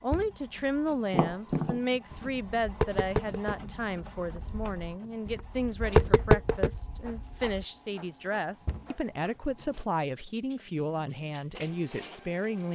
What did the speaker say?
only to trim the lamps and make 3 beds that I had not time for this morning, and get things ready for breakfast, and finish Sadie's dress. Keep an adequate supply of heating fuel on hand and use it sparingly.